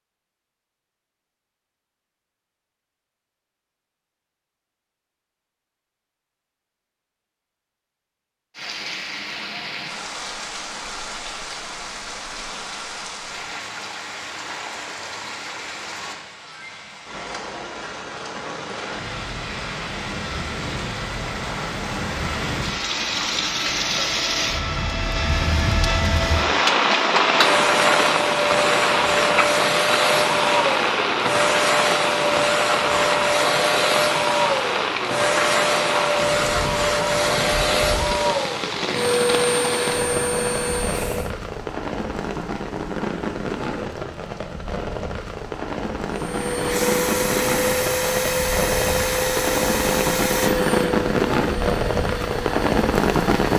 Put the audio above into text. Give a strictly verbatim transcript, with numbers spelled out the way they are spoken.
(no speech)